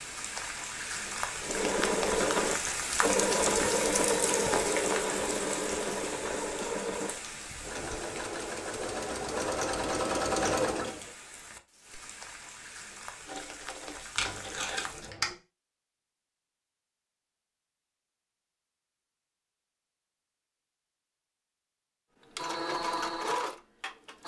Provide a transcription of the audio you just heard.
(no speech)